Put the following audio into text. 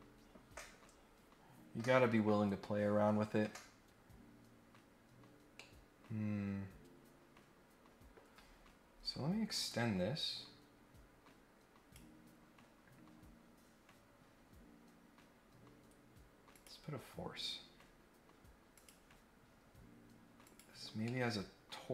You gotta be willing to play around with it. So let me extend this. Let's put a force. This maybe has a